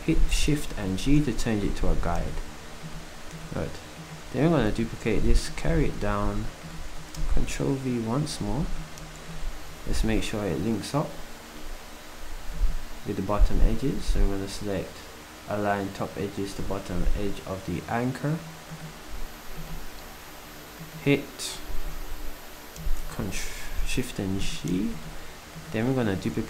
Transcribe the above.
hit Shift and G to change it to a guide. Right. Then we're going to duplicate this, carry it down, Control V once more. Let's make sure it links up with the bottom edges. So we're going to select align top edges to bottom edge of the anchor. Hit Shift and G. Then we're going to duplicate